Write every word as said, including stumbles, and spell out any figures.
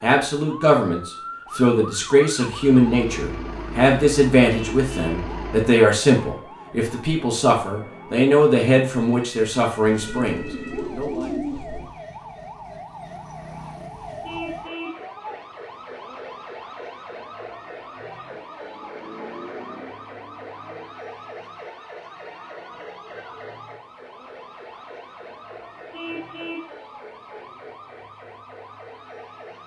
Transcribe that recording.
Absolute governments, through the disgrace of human nature, have this advantage with them, that they are simple. If the people suffer, they know the head from which their suffering springs.